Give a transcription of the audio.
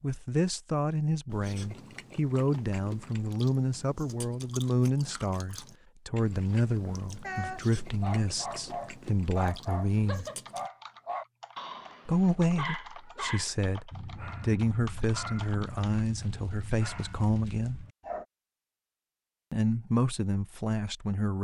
With this thought in his brain, he rode down from the luminous upper world of the moon and stars toward the netherworld of drifting mists and black ravines. "Go away," she said, digging her fist into her eyes until her face was calm again. And most of them flashed when her